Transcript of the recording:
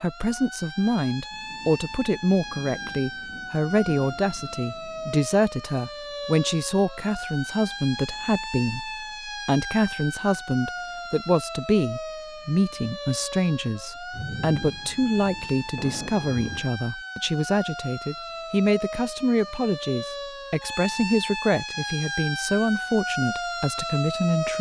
Her presence of mind, or to put it more correctly, her ready audacity, deserted her when she saw Catherine's husband that had been, and Catherine's husband that was to be, meeting as strangers, and but too likely to discover each other. She was agitated. He made the customary apologies, expressing his regret if he had been so unfortunate as to commit an intrusion.